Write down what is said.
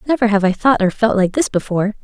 Never have I thought or felt like this before.